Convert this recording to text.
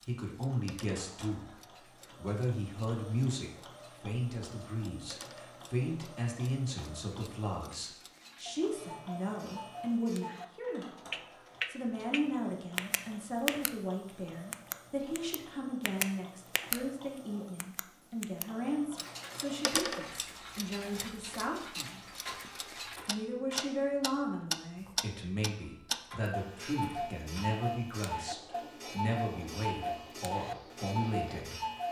He could only guess too, whether he heard music, faint as the breeze, faint as the incense of the flowers. She said no, and would not hear it. So the man went out again and settled with the white bear that he should come again next Thursday evening and get her answer. So she did this and journeyed to the south. Neither was she very long on the way. It may be that the truth can never be grasped, never be weighed or formulated.